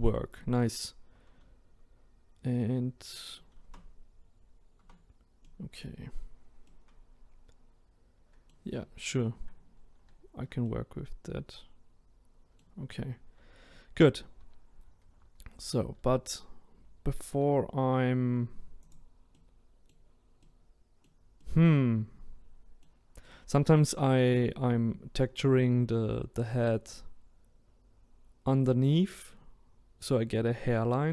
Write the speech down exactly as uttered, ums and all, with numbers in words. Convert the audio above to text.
work. Nice. And okay. Yeah, sure. I can work with that. Okay, good. So, but before I'm... Hmm. Sometimes I, I'm texturing the, the head underneath, so I get a hairline.